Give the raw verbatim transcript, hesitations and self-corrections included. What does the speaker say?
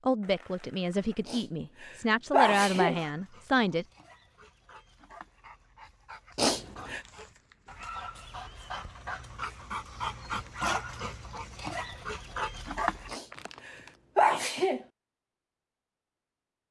Old Vic looked at me as if he could eat me, snatched the letter out of my hand, signed it.